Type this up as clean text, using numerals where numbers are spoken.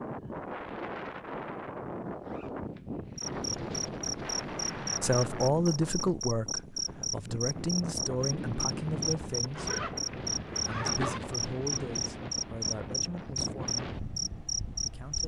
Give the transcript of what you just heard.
Self all the difficult work of directing, storing and packing of their things, and was busy for whole days while that regiment was forming. The Countess